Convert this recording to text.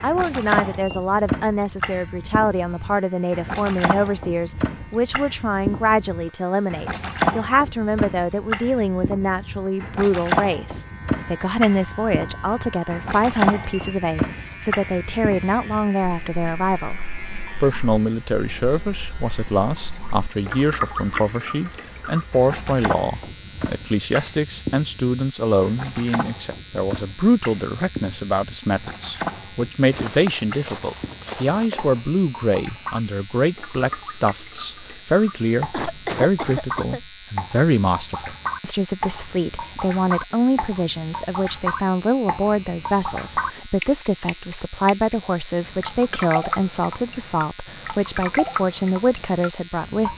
I won't deny that there's a lot of unnecessary brutality on the part of the native foremen and overseers, which we're trying gradually to eliminate. You'll have to remember, though, that we're dealing with a naturally brutal race. They got in this voyage altogether 500 pieces of eight, so that they tarried not long there after their arrival. Personal military service was at last, after years of controversy, enforced by law, ecclesiastics and students alone being exempt. There was a brutal directness about his methods, which made evasion difficult. The eyes were blue-gray under great black tufts, very clear, very critical, and very masterful. Masters of this fleet, they wanted only provisions, of which they found little aboard those vessels, but this defect was supplied by the horses, which they killed and salted with salt, which by good fortune the woodcutters had brought with